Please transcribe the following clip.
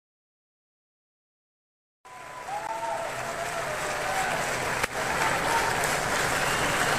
(no speech)